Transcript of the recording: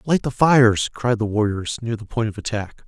"Light the fires!" cried the warriors near the point of attack.